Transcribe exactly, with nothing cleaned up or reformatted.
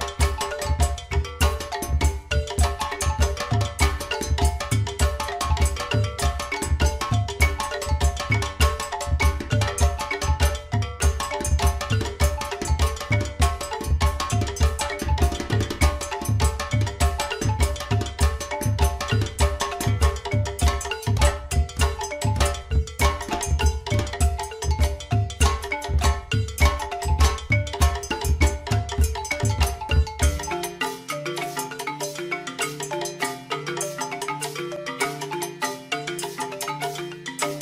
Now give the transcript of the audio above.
(no speech)